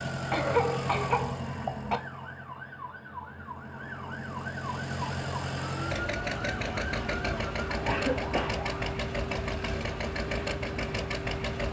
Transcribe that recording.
(no speech)